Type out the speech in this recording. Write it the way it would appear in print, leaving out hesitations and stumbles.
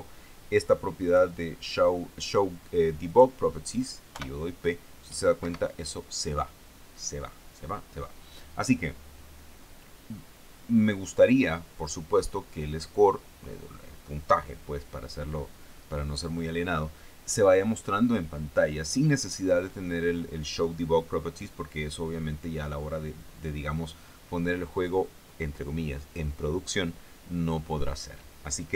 esta propiedad de show debug properties, y yo doy P, si se da cuenta, eso se va. Así que me gustaría, por supuesto, que el score, el puntaje, pues, para no ser muy alienado, se vaya mostrando en pantalla sin necesidad de tener el show debug properties, porque eso obviamente ya a la hora de digamos, poner el juego, entre comillas, en producción, no podrá ser. Así que